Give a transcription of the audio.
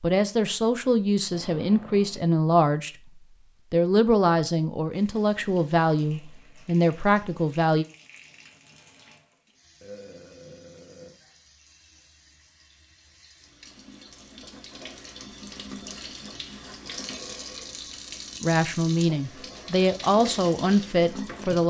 But as their social uses have increased and enlarged, their liberalizing or intellectual value and their practical value rational meaning. They also unfit for the